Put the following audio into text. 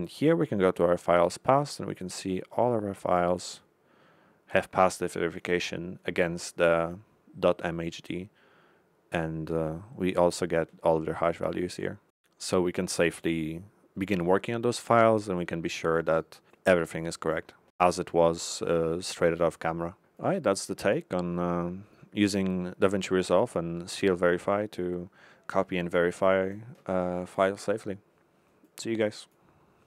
And here we can go to our files passed, and we can see all of our files have passed the verification against the .mhd, and we also get all of their hash values here. So we can safely begin working on those files, and we can be sure that everything is correct as it was straight out of camera. Alright, that's the take on using DaVinci Resolve and CLVerify to copy and verify files safely. See you guys.